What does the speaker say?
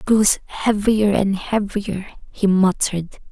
grows heavier and heavier, he muttered.